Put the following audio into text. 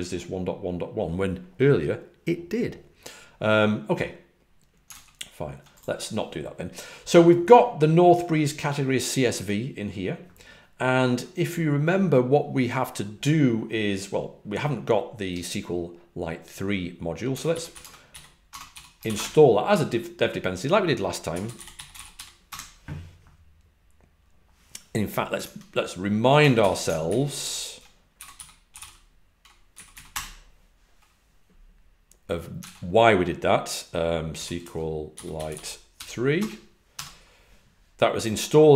this 1.1.1 when earlier it did. Okay, fine. Let's not do that then. So we've got the North Breeze category CSV in here. And if you remember, what we have to do is, well, we haven't got the SQLite 3 module. So let's install that as a dev dependency like we did last time. In fact, let's remind ourselves of why we did that. SQLite 3. That was installed